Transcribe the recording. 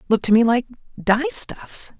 look to me like dye stuffs.